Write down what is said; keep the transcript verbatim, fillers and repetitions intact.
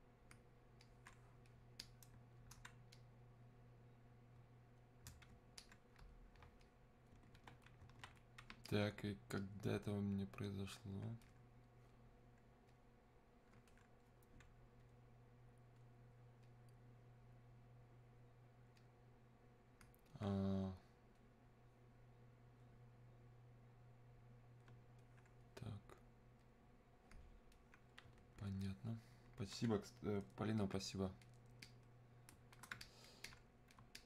Так, и когда этого мне произошло? А... Так. Понятно. Спасибо, Полина, спасибо.